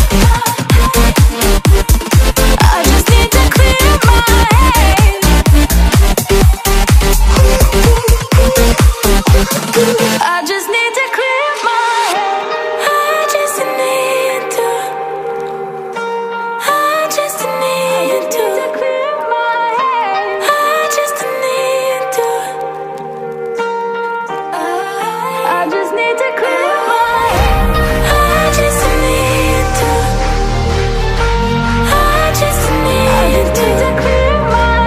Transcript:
(no speech)